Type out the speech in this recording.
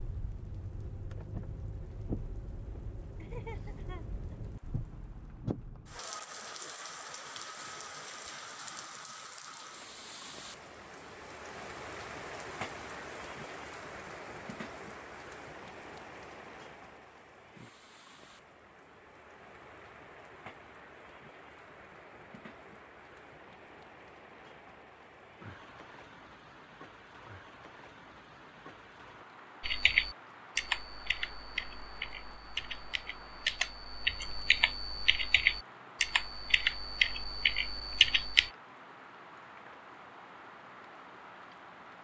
(no speech)